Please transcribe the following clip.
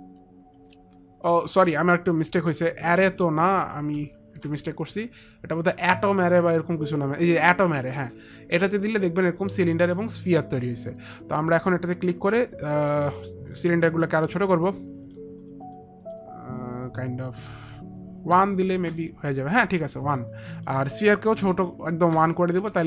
ও sorry আমার একটু mistake হয়েছে অ্যারে তো না আমি একটু মিস্টেক করছি এটা বোধহয় অ্যাটম অ্যারে বা এরকম কিছু নামে এই যে অ্যাটম অ্যারে হ্যাঁ এটাতে দিলে দেখবেন এরকম সিলিন্ডার এবং স্ফিয়ার তৈরি হয়েছে তো আমরা এখন এটাতে ক্লিক করে সিলিন্ডারগুলোকে আরও ছোটো করবো কাইন্ড অফ 1 দিলে মেবি হয়ে যাবে হ্যাঁ ঠিক আছে 1 আর স্ফিয়ারকেও ছোটো একদম 1 করে দেবো তাহলে